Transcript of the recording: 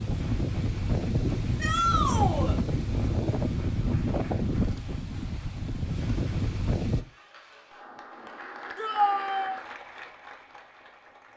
No!